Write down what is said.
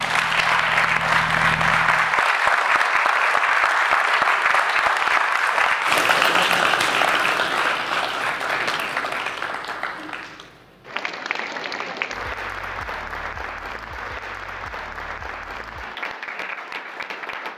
(no speech)